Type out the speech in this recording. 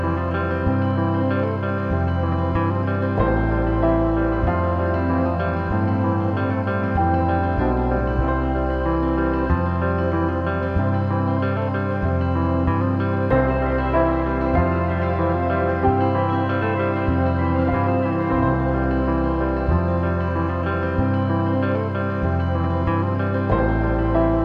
(no speech)